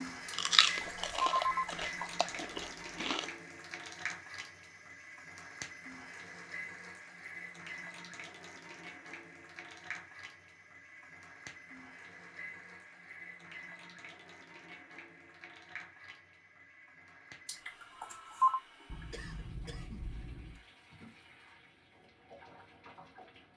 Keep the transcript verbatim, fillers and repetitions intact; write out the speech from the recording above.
(no speech)